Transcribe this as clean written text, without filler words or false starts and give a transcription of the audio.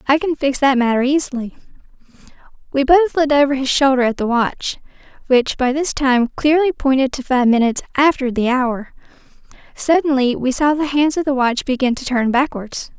I can fix that matter easily." We both looked over his shoulder at the watch, which by this time clearly pointed to 5 minutes after the hour. Suddenly, we saw the hands of the watch begin to turn backwards.